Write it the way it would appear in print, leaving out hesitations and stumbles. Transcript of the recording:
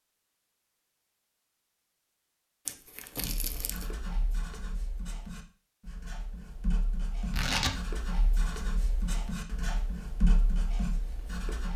(no speech)